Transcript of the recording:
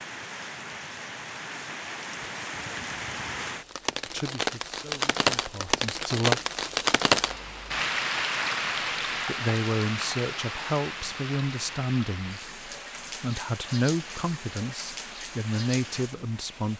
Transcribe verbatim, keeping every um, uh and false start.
Traditional parties still up, but they were in search of helps for the understanding and had no confidence in the native and spontaneous